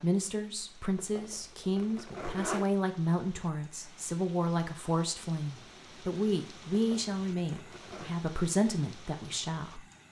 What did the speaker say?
Ministers, princes, kings will pass away like mountain torrents, civil war like a forest flame. But we shall remain. I have a presentiment that we shall.